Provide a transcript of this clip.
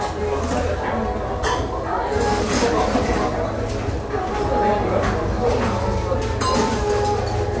(no speech)